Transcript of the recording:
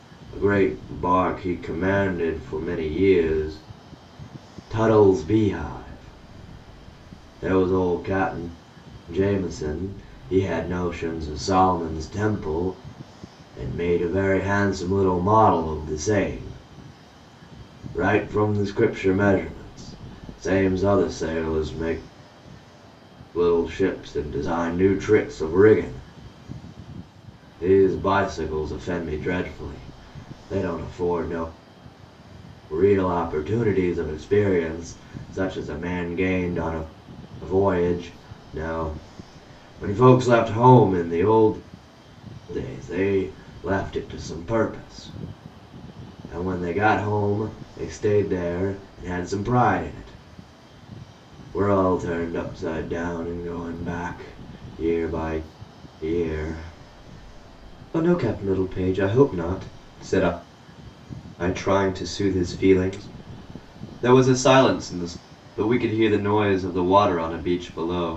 a great bark he commanded for many years, Tuttle's Beehive. There was old Captain Jameson. He had notions of Solomon's Temple, and made a very handsome little model of the same, right from the scripture measurements, same as other sailors make little ships and design new tricks of rigging. These bicycles offend me dreadfully. They don't afford no real opportunities of experience, such as a man gained on a voyage. Now, when folks left home in the old days, they left it to some purpose. And when they got home, they stayed there and had some pride in it. We're all turned upside down and going back year by year. "Oh no, Captain Littlepage, I hope not," said I, trying to soothe his feelings. There was a silence in this, but we could hear the noise of the water on a beach below.